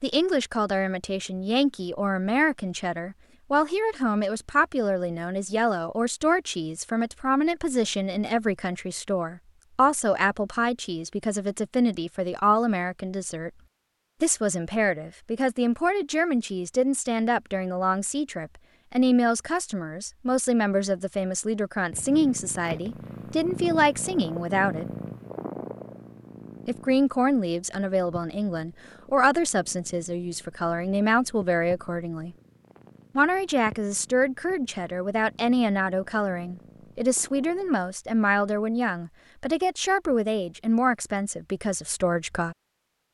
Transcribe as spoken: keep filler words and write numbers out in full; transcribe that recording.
The English called our imitation Yankee or American cheddar, while here at home it was popularly known as yellow or store cheese from its prominent position in every country store. Also apple pie cheese because of its affinity for the all-American dessert. This was imperative because the imported German cheese didn't stand up during the long sea trip, and Emil's customers, mostly members of the famous Liederkranz Singing Society, didn't feel like singing without it. If green corn leaves, unavailable in England, or other substances are used for coloring, the amounts will vary accordingly. Monterey Jack is a stirred curd cheddar without any annatto coloring. It is sweeter than most and milder when young, but it gets sharper with age and more expensive because of storage costs.